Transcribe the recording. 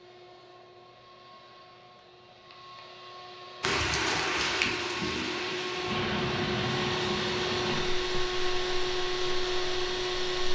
(no speech)